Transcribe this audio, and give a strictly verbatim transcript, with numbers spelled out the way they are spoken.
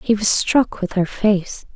He was struck with her face.